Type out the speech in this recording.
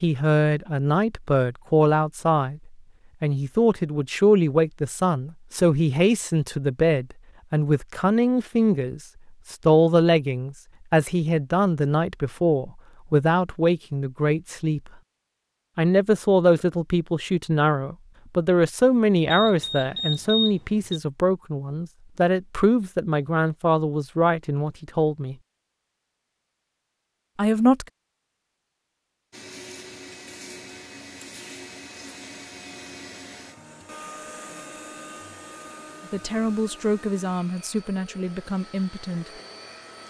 he heard a night bird call outside, and he thought it would surely wake the sun. So he hastened to the bed, and with cunning fingers stole the leggings, as he had done the night before, without waking the great sleeper. I never saw those little people shoot an arrow, but there are so many arrows there, and so many pieces of broken ones, that it proves that my grandfather was right in what he told me. I have not... The terrible stroke of his arm had supernaturally become impotent.